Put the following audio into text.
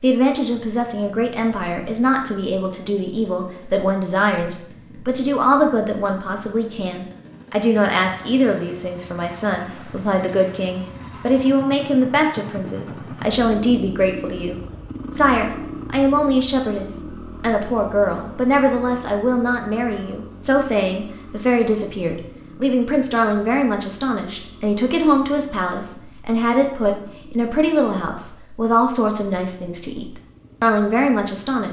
The advantage of possessing a great empire is not to be able to do the evil that one desires, but to do all the good that one possibly can." "I do not ask either of these things for my son," replied the good King, "but if you will make him the best of princes, I shall indeed be grateful to you." "Sire, I am only a shepherdess, and a poor girl, but nevertheless I will not marry you." So saying, the Fairy disappeared, leaving Prince Darling very much astonished, and he took it home to his palace, and had it put in a pretty little house, with all sorts of nice things to eat.